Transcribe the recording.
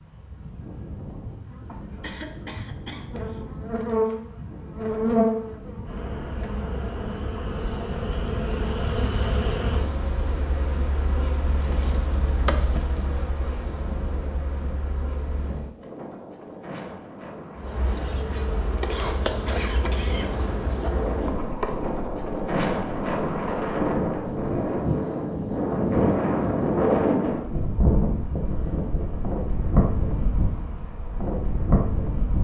(no speech)